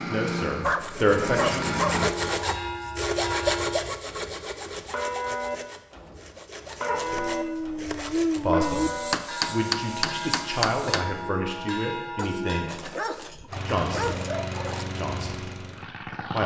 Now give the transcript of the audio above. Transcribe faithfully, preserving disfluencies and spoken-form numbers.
No, sir. They're affectionate. Boswell. Would you teach this child what I have furnished you with anything? Johnson. Johnson.